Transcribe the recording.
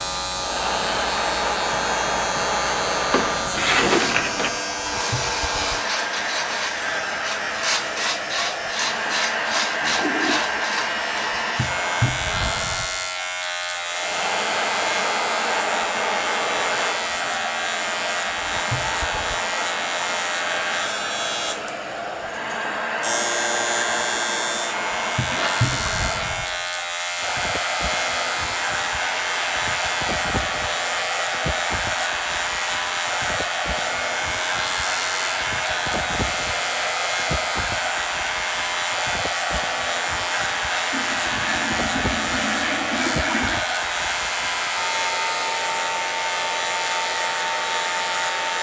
(no speech)